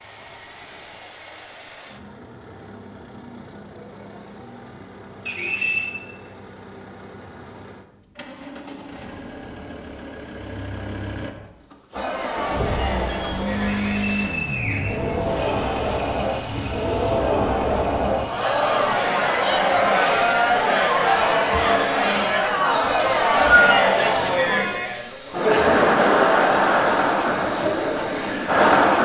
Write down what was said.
(no speech)